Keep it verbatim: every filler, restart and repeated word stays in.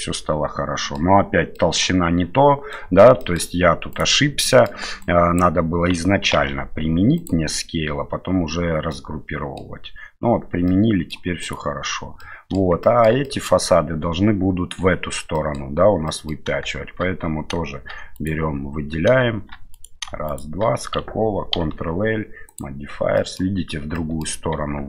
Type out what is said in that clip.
все стало хорошо. Но опять толщина не то, да, то есть я тут ошибся. Надо было изначально применить мне скейл, а потом уже разгруппировывать. Ну вот применили, теперь все хорошо. Вот, а эти фасады должны будут в эту сторону, да, у нас выпячивать. Поэтому тоже берем, выделяем. Раз, два, с какого, контрол эль, modifiers, видите, в другую сторону